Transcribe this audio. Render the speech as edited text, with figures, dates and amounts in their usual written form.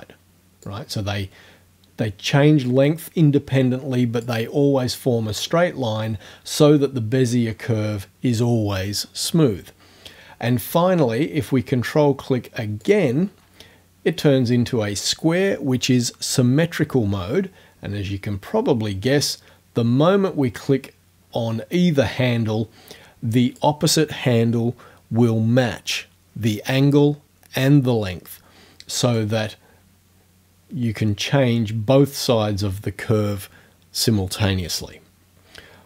right? So they change length independently, but they always form a straight line so that the Bezier curve is always smooth. And finally, if we control click again, it turns into a square, which is symmetrical mode. And as you can probably guess, the moment we click on either handle, the opposite handle will match the angle and the length, so that you can change both sides of the curve simultaneously.